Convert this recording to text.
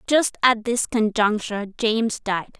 Just at this conjuncture, James died.